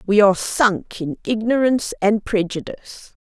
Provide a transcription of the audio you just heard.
We are sunk in ignorance and prejudice.